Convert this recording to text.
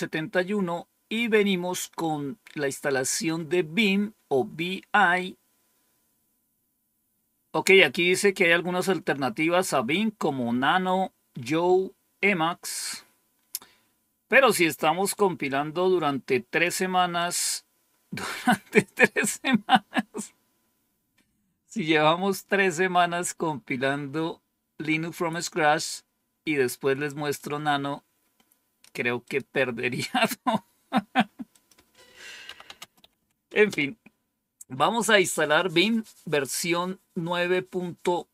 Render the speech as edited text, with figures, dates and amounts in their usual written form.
71 y venimos con la instalación de BIM o BI. Ok, aquí dice que hay algunas alternativas a BIM como Nano, Joe, Emacs. Pero si estamos compilando durante 3 semanas, si llevamos 3 semanas compilando Linux from scratch y después les muestro Nano, creo que perdería todo. En fin, vamos a instalar BIM versión 9.1.